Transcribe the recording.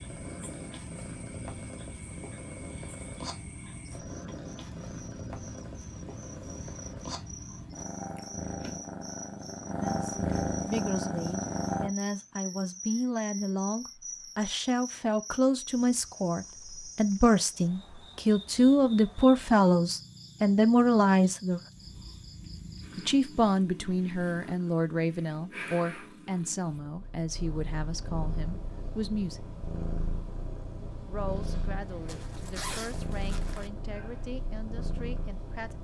vigorously, and as I was being led along, a shell fell close to my skirt and bursting, killed 2 of the poor fellows and demoralized the chief bond between her and Lord Ravenel, or Anselmo, as he would have us call him, was music. Rose gradually to the first rank for integrity, industry, and practical